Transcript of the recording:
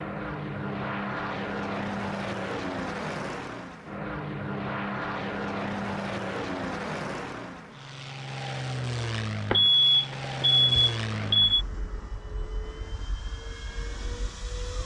(no speech)